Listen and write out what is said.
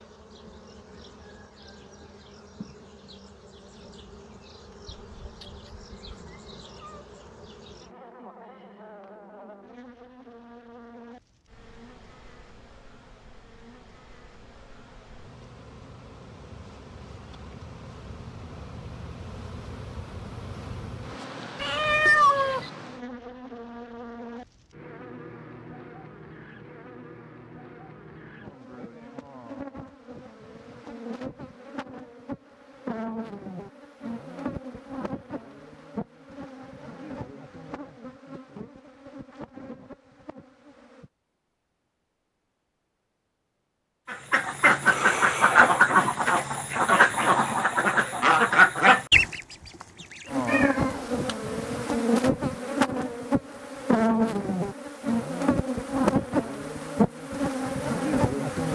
(no speech)